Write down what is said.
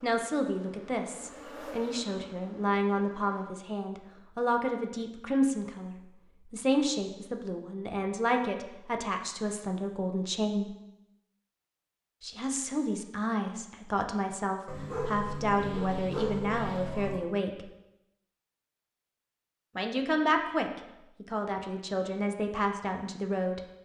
Now, Sylvie, look at this. And he showed her, lying on the palm of his hand, a locket of a deep crimson color, the same shape as the blue one, and, like it, attached to a slender golden chain. She has Sylvie's eyes, I thought to myself, half doubting whether even now I were fairly awake. Mind you come back quick, he called after the children as they passed out into the road.